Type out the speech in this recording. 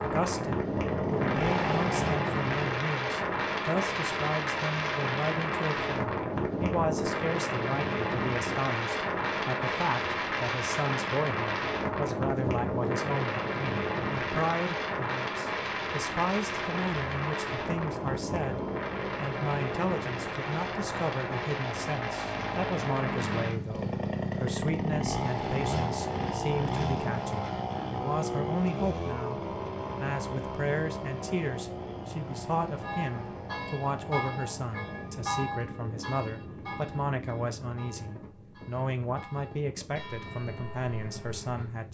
Augustine, who remained amongst them for many years, thus describes him when writing to a friend: "He was scarcely likely to be astonished at the fact that his son's boyhood was rather like what his own had been. He pride, perhaps, despised the manner in which the things are said, and my intelligence could not discover the hidden sense." That was Monica's way, though. Her sweetness and patience seemed to be catching. It was her only hope now, as with prayers and tears she besought of Him to watch over her son. It's a secret from his mother, but Monica was uneasy, knowing what might be expected from the companions her son had